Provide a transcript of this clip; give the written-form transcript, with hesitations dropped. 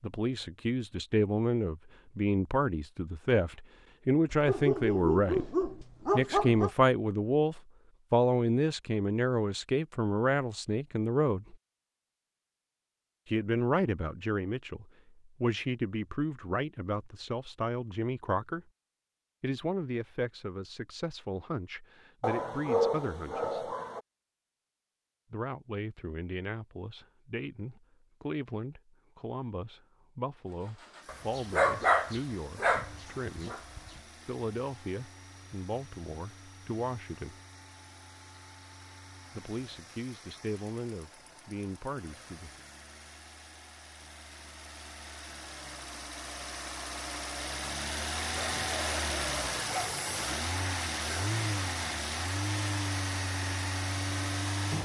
The police accused the stablemen of being parties to the theft, in which I think they were right. Next came a fight with a wolf. Following this came a narrow escape from a rattlesnake in the road. She had been right about Jerry Mitchell. Was she to be proved right about the self-styled Jimmy Crocker? It is one of the effects of a successful hunch that it breeds other hunches. The route lay through Indianapolis, Dayton, Cleveland, Columbus, Buffalo, Albany, New York, Trenton, Philadelphia, and Baltimore to Washington. The police accused the stablemen of being parties to the